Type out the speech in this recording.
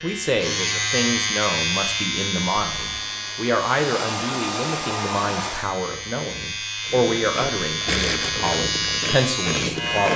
we say that the things known must be in the mind, we are either unduly limiting the mind's power of knowing, or we are uttering a mere tautology, penciling the quality